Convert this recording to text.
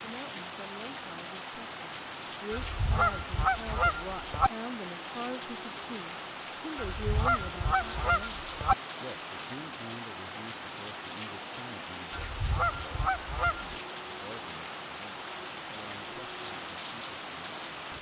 The mountains on one side were crusted. Great clouds and piles of rock crowned them as far as we could see. Timber grew only about halfway. Yes, the same kind that was used to cross the English Channel in Egypt.